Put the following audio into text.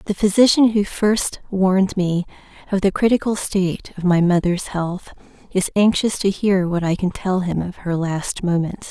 The physician who first warned me of the critical state of my mother's health is anxious to hear what I can tell him of her last moments.